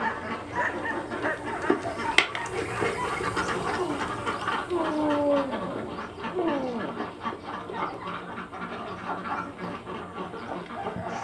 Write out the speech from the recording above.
(no speech)